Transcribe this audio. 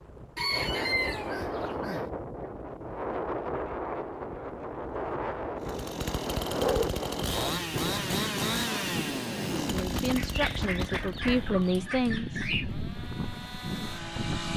The instruction of this little pupil in these things.